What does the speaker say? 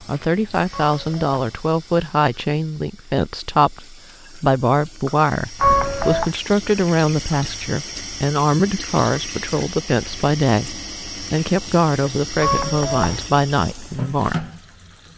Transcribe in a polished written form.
A $35,000 12-foot-high chain-link fence topped by barbed wire was constructed around the pasture, and armored cars patrolled the fence by day and kept guard over the pregnant bovines by night in the barn.